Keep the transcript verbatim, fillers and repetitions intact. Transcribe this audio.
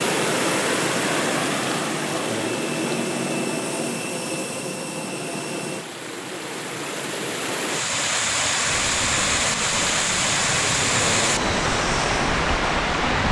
(no speech)